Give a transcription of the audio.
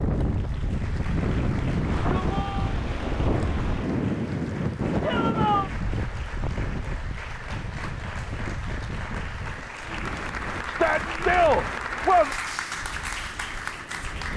Stand still! Well,